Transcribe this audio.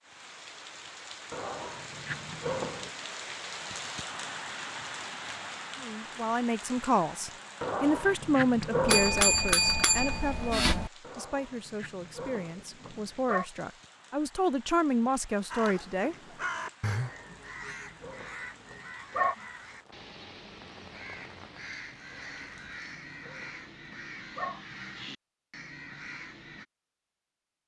While I make some calls. In the first moment of Pierre's outburst, Anna Pavlovna, despite her social experience, was horror-struck. I was told a charming Moscow story today.